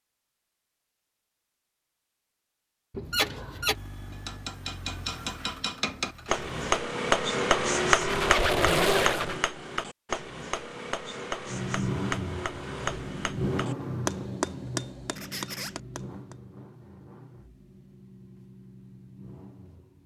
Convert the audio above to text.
(no speech)